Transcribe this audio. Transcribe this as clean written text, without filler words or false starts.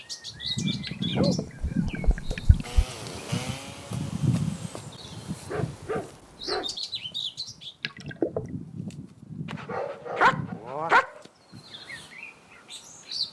(no speech)